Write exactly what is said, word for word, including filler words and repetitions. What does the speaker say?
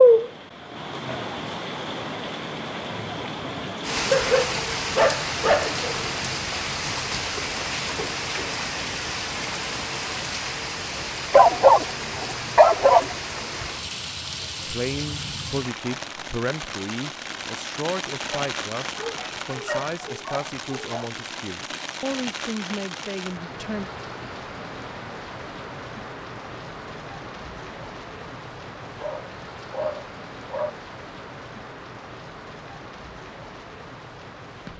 Plain, positive, peremptory, as short as Pyecraft, concise as Tacitus or Montesquieu. All these things made Fagin determined.